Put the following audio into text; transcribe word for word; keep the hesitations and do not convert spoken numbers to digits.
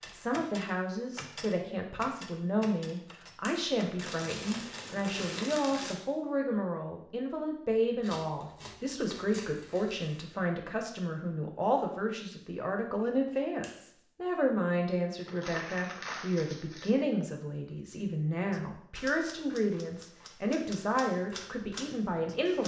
some of the houses, for they can't possibly know me, I shan't be frightened, and I shall reel off the whole rigmarole, invalid, babe, and all. This was great good fortune to find a customer who knew all the virtues of the article in advance. Never mind, answered Rebecca. We are the beginnings of ladies, even now. Purest ingredients, and if desired, could be eaten by an invalid